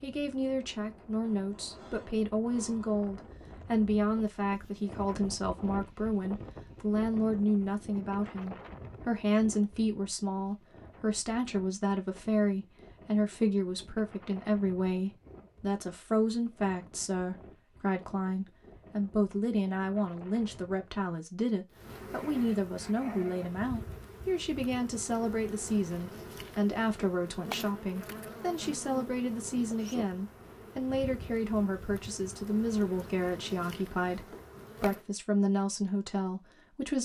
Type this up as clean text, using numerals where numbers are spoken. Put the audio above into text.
He gave neither check nor notes, but paid always in gold, and beyond the fact that he called himself Mark Berwin, the landlord knew nothing about him. Her hands and feet were small, her stature was that of a fairy, and her figure was perfect in every way. "That's a frozen fact, sir," cried Klein, "and both Liddy and I want to lynch the reptile as did it, but we neither of us know who laid him out." Here she began to celebrate the season, and afterwards went shopping. Then she celebrated the season again, and later carried home her purchases to the miserable garret she occupied. Breakfast from the Nelson Hotel, which was